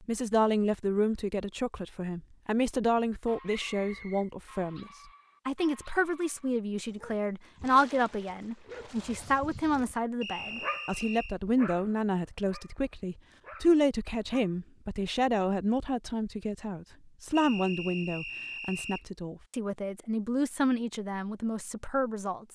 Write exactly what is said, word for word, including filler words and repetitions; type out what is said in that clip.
Missus Darling left the room to get a chocolate for him, and Mister Darling thought this shows want of firmness. "I think it's perfectly sweet of you," she declared, "and I'll get up again." And she sat with him on the side of the bed. As he leapt at the window, Nana had closed it quickly, too late to catch him, but his shadow had not had time to get out. Slam went the window, and snapped it off. With it, and he blew some on each of them with the most superb results.